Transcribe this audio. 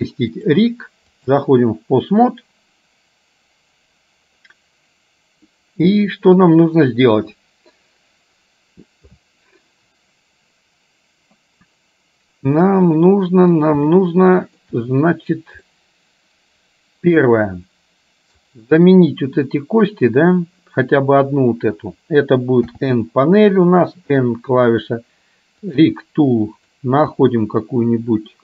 RIG. Заходим в POS-мод. И что нам нужно сделать? Нам нужно, значит, первое, заменить вот эти кости, да, хотя бы одну вот эту. Это будет N-панель у нас, N клавиша, RIG Tool. Находим какую-нибудь